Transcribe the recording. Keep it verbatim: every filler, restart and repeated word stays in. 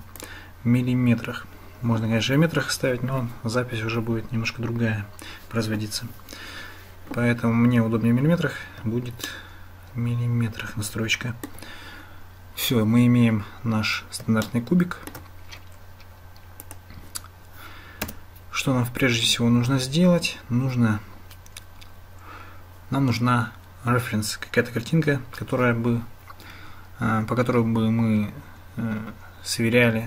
миллиметрах. Можно, конечно, в метрах ставить, но запись уже будет немножко другая производиться. Поэтому мне удобнее в миллиметрах, будет в миллиметрах настройка. Все, мы имеем наш стандартный кубик. Что нам прежде всего нужно сделать? Нужно, нам нужна референс, какая-то картинка, которая бы, по которой бы мы сверяли